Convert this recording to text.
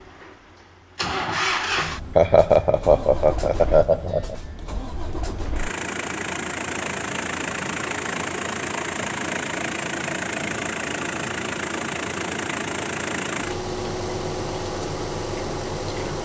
(no speech)